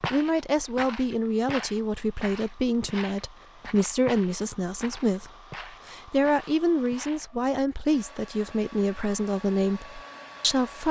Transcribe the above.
We might as well be in reality what we played at being to-night, Mr. and Mrs. Nelson Smith. There are even reasons why I'm pleased that you've made me a present of the name.